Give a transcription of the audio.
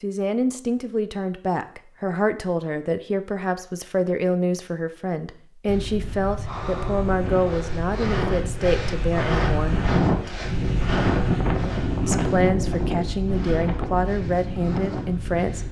Suzanne instinctively turned back. Her heart told her that here perhaps was further ill news for her friend, and she felt that poor Margot was not in a fit state to bear any more. His plans for catching the daring plotter red-handed in France